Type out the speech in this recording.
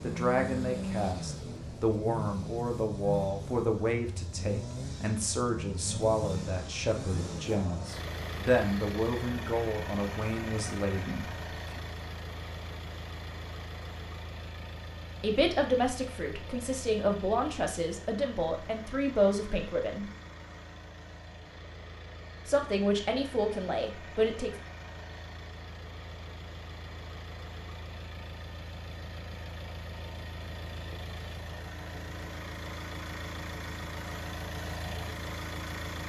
The dragon they cast, the worm o'er the wall, for the wave to take, and surges swallowed that shepherd of gems. Then the woven gold on a wain was laden. A bit of domestic fruit consisting of blonde tresses, a dimple, and 3 bows of pink ribbon. Something which any fool can lay, but it takes...